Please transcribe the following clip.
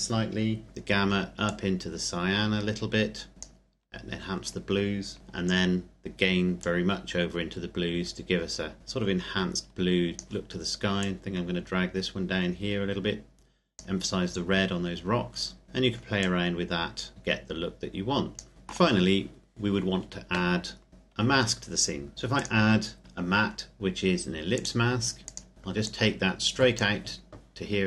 slightly, the gamma up into the cyan a little bit and enhance the blues, and then the gain very much over into the blues to give us a sort of enhanced blue look to the sky. I think I'm going to drag this one down here a little bit, emphasize the red on those rocks, and you can play around with that, get the look that you want. Finally, we would want to add a mask to the scene. So if I add a matte, which is an ellipse mask, I'll just take that straight out to here